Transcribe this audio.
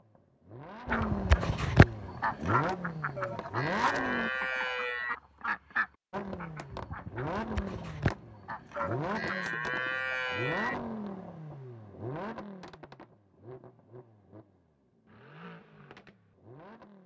(no speech)